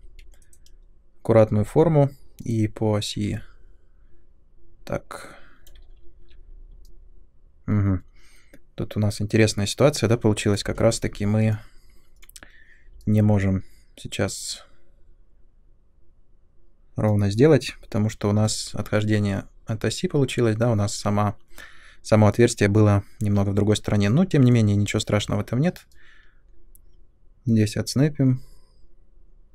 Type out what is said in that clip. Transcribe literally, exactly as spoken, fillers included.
аккуратную форму и по оси. Так. Угу. Тут у нас интересная ситуация, да, получилась. Как раз-таки мы не можем сейчас ровно сделать, потому что у нас отхождение от оси получилось, да, у нас сама, само отверстие было немного в другой стороне. Но, тем не менее, ничего страшного в этом нет. Здесь отснэпим.